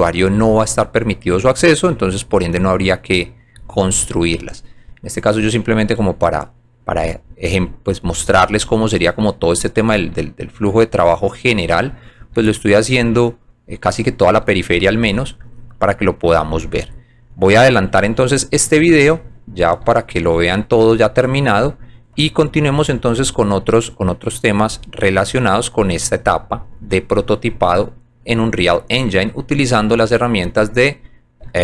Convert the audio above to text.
usuario no va a estar permitido su acceso, entonces por ende no habría que construirlas. En este caso yo simplemente como para pues mostrarles cómo sería como todo este tema del flujo de trabajo general, pues lo estoy haciendo casi que toda la periferia al menos para que lo podamos ver. Voy a adelantar entonces este video ya para que lo vean todo ya terminado y continuemos entonces con otros temas relacionados con esta etapa de prototipado en Unreal Engine utilizando las herramientas de